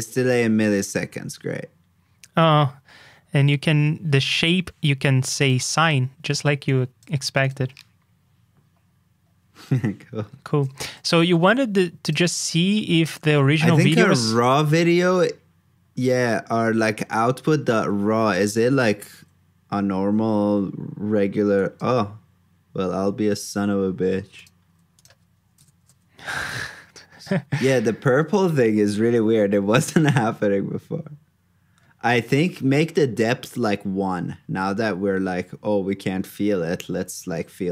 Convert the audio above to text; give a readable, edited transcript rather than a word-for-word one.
delay in milliseconds. Great. Oh, and the shape, you can say sine, just like you expected. Cool. So you wanted to just see if the original video... I think a raw video, or like output.raw, is it like a normal, regular... Oh, well, I'll be a son of a bitch. Yeah, the purple thing is really weird. It wasn't happening before. I think make the depth like 1. Now that we're like, oh, we can't feel it, let's like feel